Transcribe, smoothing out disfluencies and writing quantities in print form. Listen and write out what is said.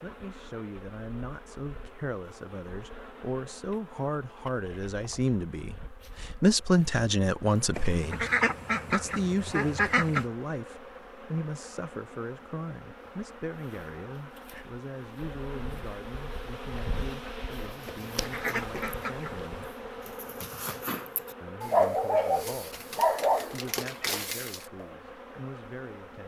Let me show you that I am not so careless of others, or so hard-hearted as I seem to be. Miss Plantagenet wants a page. What's the use of his claim to life when he must suffer for his crime? Miss Berengaria was as usual in the garden, looking at me, he was naturally very pleased, and was very attentive.